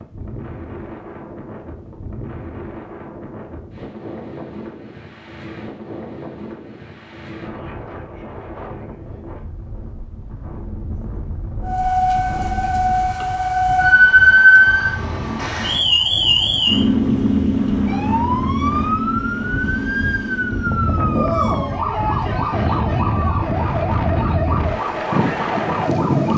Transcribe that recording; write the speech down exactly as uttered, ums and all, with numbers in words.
(no speech)